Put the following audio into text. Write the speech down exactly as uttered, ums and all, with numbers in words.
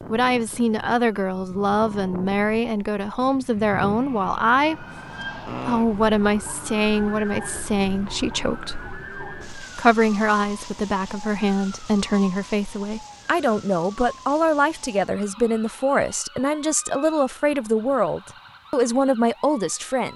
Would I have seen other girls love and marry and go to homes of their own while I... Oh, what am I saying? What am I saying? She choked, covering her eyes with the back of her hand and turning her face away. I don't know, but all our life together has been in the forest, and I'm just a little afraid of the world. He is one of my oldest friends.